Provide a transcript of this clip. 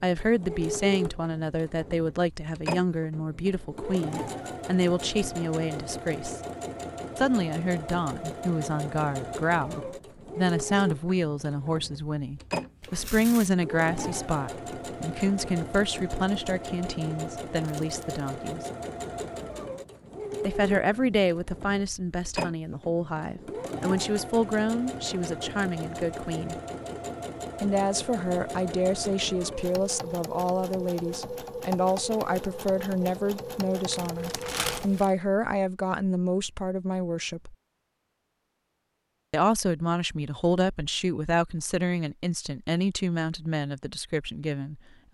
I have heard the bees saying to one another that they would like to have a younger and more beautiful queen, and they will chase me away in disgrace. Suddenly I heard Dawn, who was on guard, growl, then a sound of wheels and a horse's whinny. The spring was in a grassy spot, and Coonskin first replenished our canteens, then released the donkeys. They fed her every day with the finest and best honey in the whole hive, and when she was full grown, she was a charming and good queen. And as for her, I dare say she is peerless above all other ladies, and also I preferred her never no dishonor, and by her I have gotten the most part of my worship. They also admonished me to hold up and shoot without considering an instant any 2 mounted men of the description given,